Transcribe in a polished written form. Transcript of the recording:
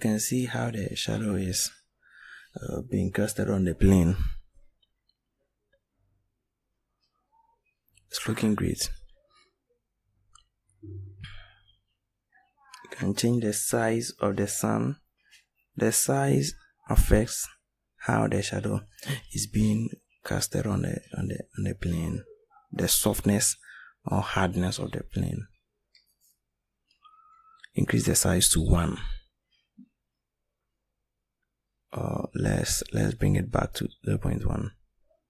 can see how the shadow is being casted on the plane. It's looking great. You can change the size of the sun. The size affects how the shadow is being casted on the plane. The softness or hardness of the plane. Increase the size to 1. Let's bring it back to 0.1.